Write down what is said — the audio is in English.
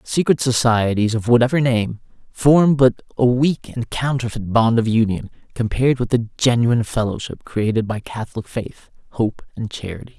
Secret societies of whatever name form but a weak and counterfeit bond of union compared with the genuine fellowship created by Catholic faith, hope, and charity.